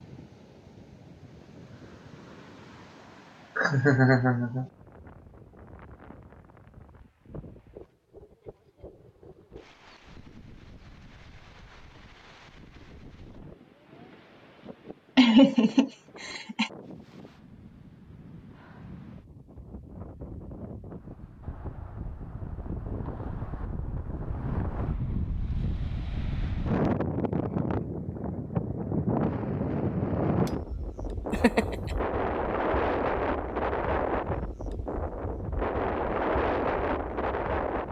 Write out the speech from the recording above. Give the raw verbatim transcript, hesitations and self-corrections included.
(no speech)